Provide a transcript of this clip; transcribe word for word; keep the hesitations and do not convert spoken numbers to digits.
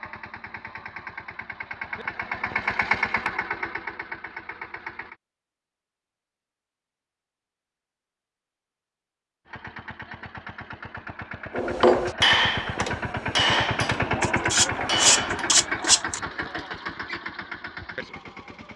(no speech)